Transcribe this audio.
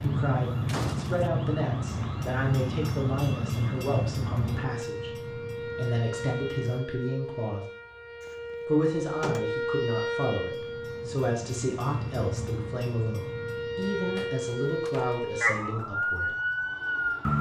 He cried, "Spread out the nets, that I may take the lioness and her whelps upon the passage," and then extended his unpitying claws. For with his eye he could not follow it, so as to see aught else than flame alone, even as a little cloud ascending upward.